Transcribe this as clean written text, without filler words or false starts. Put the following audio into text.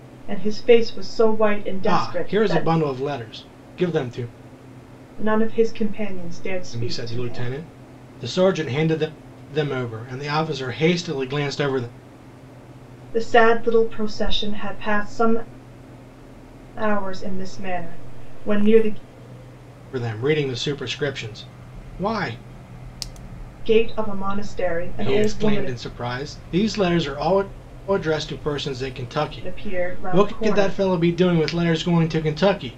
and his face was so white and desperate. Here is a bundle of letters. Give them to him. None of his companions dared speak. And he said to the lieutenant. The sergeant handed them over, and the officer hastily glanced over them. The sad little procession had passed some hours in this manner, when near the for them, reading the superscriptions. Why? Gate of a monastery. He exclaimed in surprise. These letters are all addressed to persons in Kentucky. What could that fellow be doing with letters going to Kentucky?